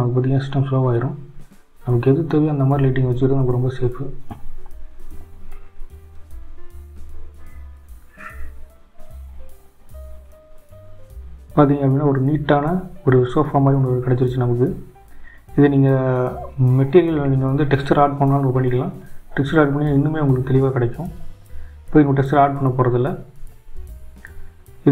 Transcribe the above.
நமக்கு பார்த்திங்கன்னா system slow ஆகிரும். நமக்கு எது தேவையோ அந்த மாதிரி லைட்டிங் வச்சுக்கிறது நமக்கு ரொம்ப சேஃபு. பார்த்திங்க அப்படின்னா ஒரு நீட்டான ஒரு சோஃபா மாதிரி ஒன்று கிடச்சிருச்சு நமக்கு. இது நீங்கள் மெட்டீரியல் நீங்கள் வந்து டெக்ஸ்டர் ஆட் பண்ணாலும் பண்ணிக்கலாம். டெக்ஸ்டர் ஆட் பண்ணி இன்னுமே உங்களுக்கு தெளிவாக கிடைக்கும். இப்போ இங்கே டெக்ஸ்டர் ஆட் பண்ண போகிறதில்ல.